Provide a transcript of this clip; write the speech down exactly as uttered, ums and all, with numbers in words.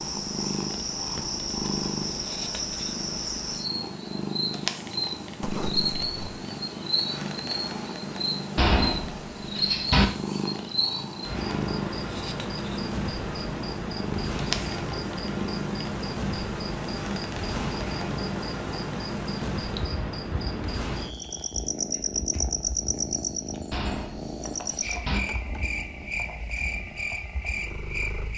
(no speech)